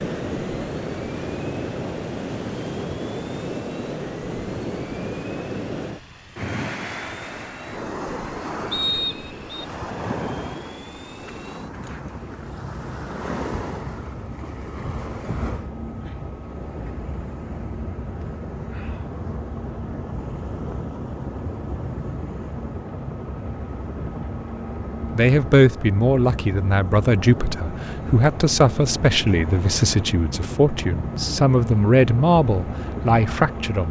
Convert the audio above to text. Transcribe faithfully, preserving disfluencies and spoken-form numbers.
They have both been more lucky than their brother Jupiter, who had to suffer specially the vicissitudes of fortune. Some of them red marble lie fractured on